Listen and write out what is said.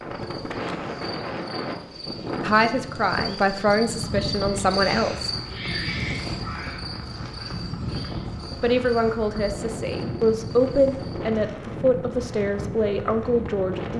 Hyde has cried by throwing suspicion on someone else. But everyone called her Sissy. It was open, and at the foot of the stairs lay Uncle George